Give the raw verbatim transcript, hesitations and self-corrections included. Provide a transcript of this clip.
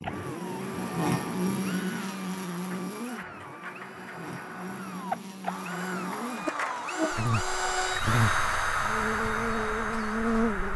(no speech)